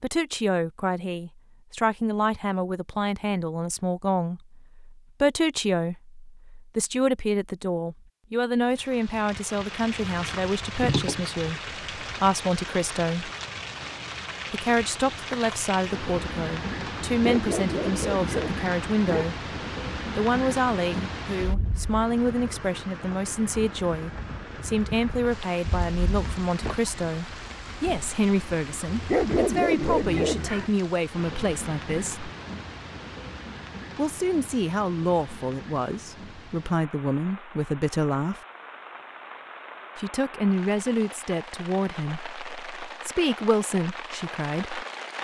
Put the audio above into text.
"Bertuccio!" cried he, striking a light hammer with a pliant handle on a small gong. "Bertuccio!" The steward appeared at the door. "You are the notary empowered to sell the country house that I wish to purchase, monsieur?" asked Monte Cristo. The carriage stopped at the left side of the portico. 2 men presented themselves at the carriage window. The one was Ali, who, smiling with an expression of the most sincere joy, seemed amply repaid by a mere look from Monte Cristo. "Yes, Henry Ferguson, it's very proper you should take me away from a place like this." "We'll soon see how lawful it was," replied the woman, with a bitter laugh. She took an irresolute step toward him. "Speak, Wilson," she cried.